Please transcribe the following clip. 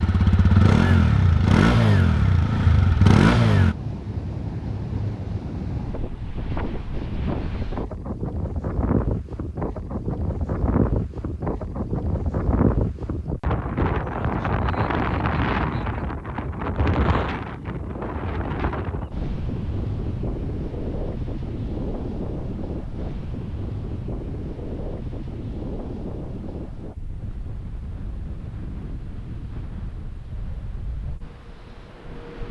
(no speech)